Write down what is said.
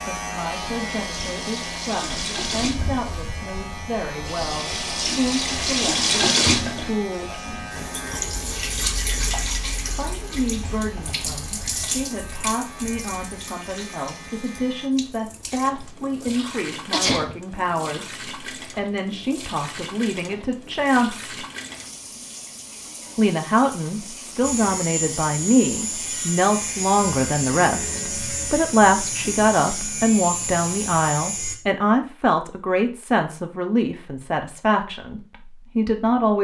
Michael Jennifer is challenged and doubtless knows very well who to select as tools. Finding me burdensome, she had passed me on to somebody else with additions that vastly increased my working powers, and then she talked of leaving it to chance. Lena Houghton, still dominated by me, knelt longer than the rest, but at last she got up and walked down the aisle, and I felt a great sense of relief and satisfaction. He did not always